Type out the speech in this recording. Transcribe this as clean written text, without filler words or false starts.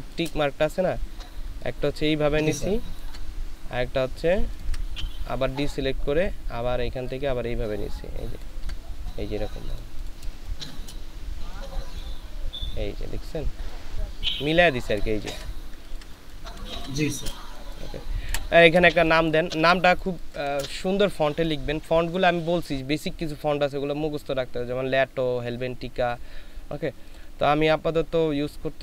Tick মার্কটা আছে না, একটা হচ্ছে এইভাবে নিছি, আর একটা হচ্ছে আবার ডিসিলেক্ট করে আবার এখান থেকে আবার এইভাবে নিছি, এই যে এরকম, এই যে দেখছেন মিলায় দিছে আর কি, এই যে জি স্যার। ওকে, এখানে একটা নাম দেন, নামটা খুব সুন্দর ফন্টে লিখবেন। ফন্টগুলো আমি বলছি বেসিক কিছু ফন্ট আছে, ওগুলো মুখস্থ রাখতে হবে, যেমন ল্যাটো, হেলভেন্টিকা। ওকে, তো আমি আপাতত ইউজ করতে